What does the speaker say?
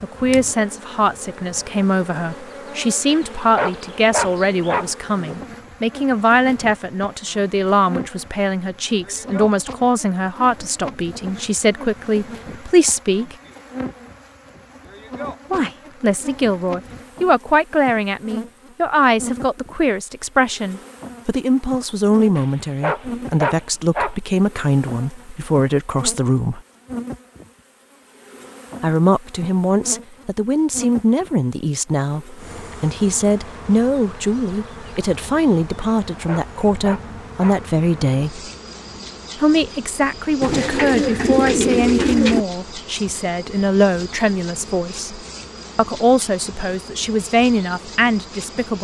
A queer sense of heartsickness came over her. She seemed partly to guess already what was coming, making a violent effort not to show the alarm which was paling her cheeks and almost causing her heart to stop beating. She said quickly, "Please speak." "Why, Leslie Gilroy, you are quite glaring at me. Your eyes have got the queerest expression." For the impulse was only momentary, and the vexed look became a kind one before it had crossed the room. I remarked to him once that the wind seemed never in the east now, and he said, "No, Julie, it had finally departed from that quarter on that very day." "Tell me exactly what occurred before I say anything more," she said in a low, tremulous voice. Parker also supposed that she was vain enough and despicable